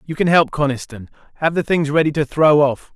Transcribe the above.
You can help Coniston. Have the things ready to throw off.